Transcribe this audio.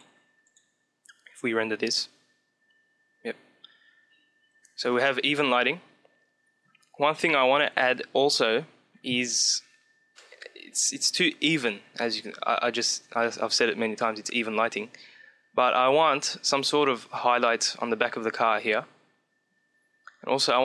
if we render this. Yep. So we have even lighting. One thing I want to add also is it's too even, as you can. I've said it many times. It's even lighting, but I want some sort of highlight on the back of the car here, and also I